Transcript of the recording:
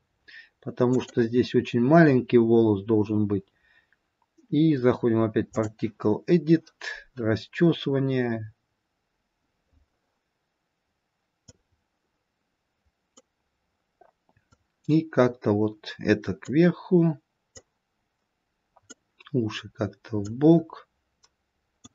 потому что здесь очень маленький волос должен быть. И заходим опять в Particle Edit, расчесывание. И как-то вот это кверху, уши как-то в бок.